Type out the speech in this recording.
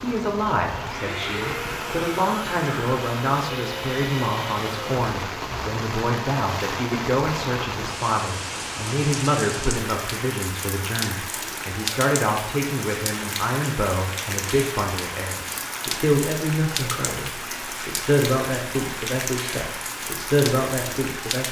"He is alive," said she, "but a long time ago a rhinoceros carried him off on his horn." Then the boy vowed that he would go in search of his father, and made his mother put him up provisions for the journey. And he started off, taking with him an iron bow and a big bundle of arrows. It killed every nook and cranny. It stood about that feet with every step. It stood about that feet with every